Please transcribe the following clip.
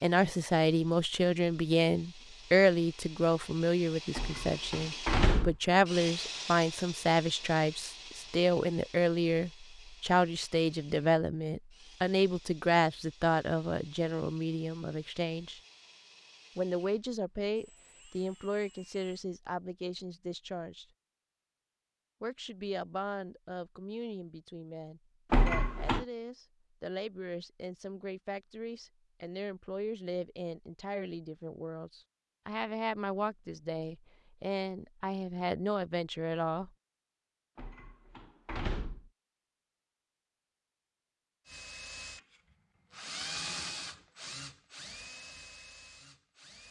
In our society, most children begin early to grow familiar with this conception, but travelers find some savage tribes still in the earlier, childish stage of development, unable to grasp the thought of a general medium of exchange. When the wages are paid, the employer considers his obligations discharged. Work should be a bond of communion between men, but as it is, the laborers in some great factories and their employers live in entirely different worlds. I haven't had my walk this day, and I have had no adventure at all.